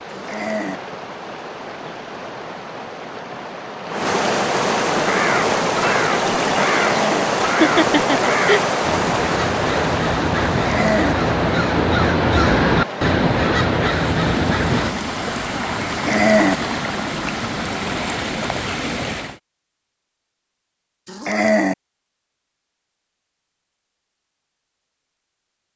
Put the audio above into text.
(no speech)